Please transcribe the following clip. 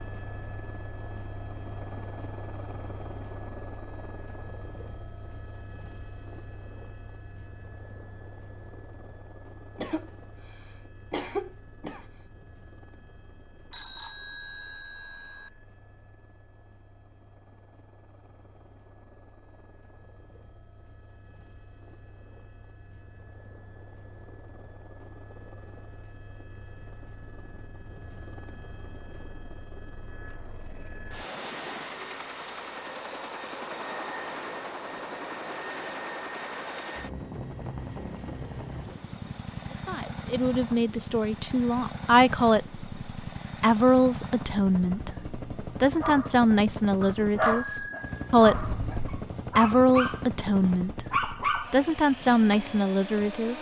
It would have made the story too long. I call it Averil's Atonement. Doesn't that sound nice and alliterative? Call it Averil's Atonement. Doesn't that sound nice and alliterative?